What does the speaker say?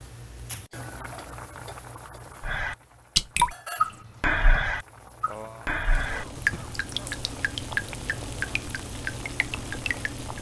(no speech)